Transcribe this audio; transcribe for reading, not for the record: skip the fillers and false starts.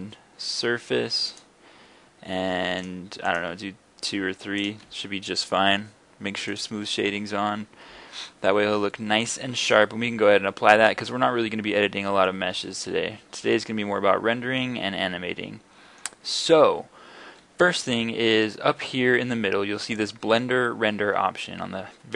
surface, and I don't know, do 2 or 3, should be just fine. Make sure smooth shading's on. That way it'll look nice and sharp, and we can go ahead and apply that because we're not really going to be editing a lot of meshes today. Today's going to be more about rendering and animating. So, first thing is up here in the middle, you'll see this Blender render option on the